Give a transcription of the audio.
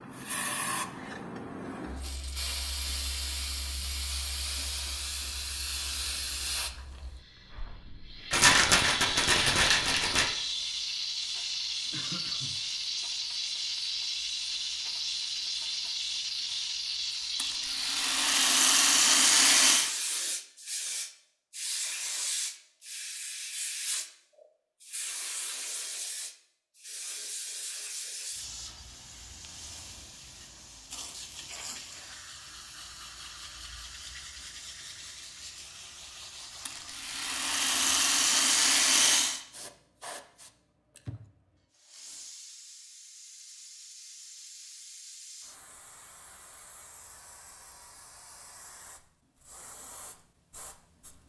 (no speech)